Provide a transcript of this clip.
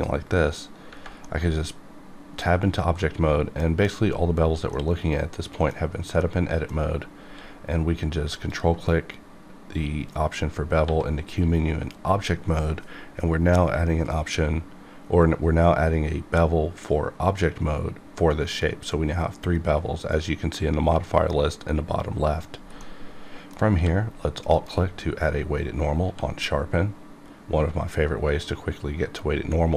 like this, I could just tab into object mode, and basically all the bevels that we're looking at this point have been set up in edit mode, and we can just control click the option for bevel in the Q menu in object mode, and we're now adding an option, or we're now adding a bevel for object mode for this shape. So we now have 3 bevels, as you can see in the modifier list in the bottom left. From here, let's alt click to add a weighted normal on sharpen, one of my favorite ways to quickly get to weighted normal.